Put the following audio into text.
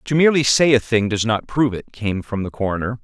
To merely say a thing does not prove it, came from the coroner.